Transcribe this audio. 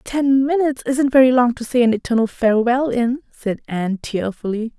10 minutes isn't very long to say an eternal farewell in, said Anne tearfully.